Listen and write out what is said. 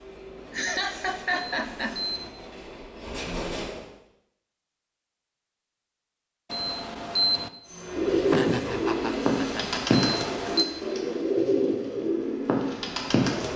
(no speech)